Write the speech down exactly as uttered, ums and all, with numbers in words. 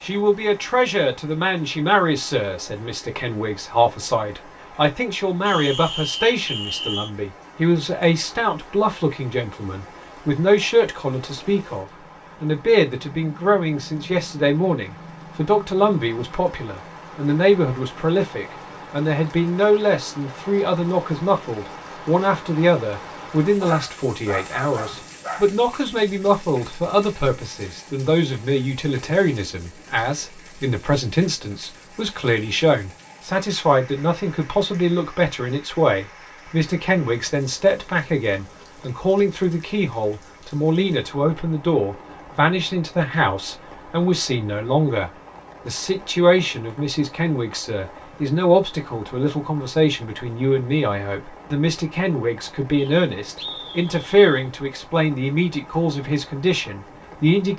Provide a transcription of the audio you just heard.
"She will be a treasure to the man she marries, sir," said Mr. Kenwigs, half aside. "I think she'll marry above her station, Mister Lumbey." He was a stout, bluff looking gentleman, with no shirt collar to speak of, and a beard that had been growing since yesterday morning; for Doctor Lumbey was popular, and the neighbourhood was prolific, and there had been no less than three other knockers muffled, one after the other, within the last forty-eight hours. But knockers may be muffled for other purposes than those of mere utilitarianism, as, in the present instance, was clearly shown. Satisfied that nothing could possibly look better in its way, Mister Kenwigs then stepped back again, and calling through the keyhole to Morleena to open the door, vanished into the house and was seen no longer. The situation of Missus Kenwigs, sir, is no obstacle to a little conversation between you and me, I hope." The Mister Kenwigs could be in earnest. Interfering to explain the immediate cause of his condition, the Indian